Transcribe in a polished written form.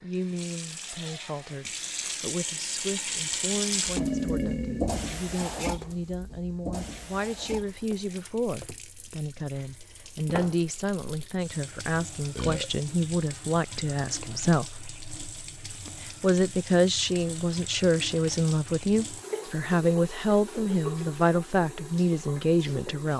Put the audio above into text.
You mean, Harry faltered, but with a swift, imploring glance toward Dundee. You don't love Nita anymore? Why did she refuse you before? Benny cut in, and Dundee silently thanked her for asking the question he would have liked to ask himself. Was it because she wasn't sure she was in love with you? For having withheld from him the vital fact of Nita's engagement to Ralph?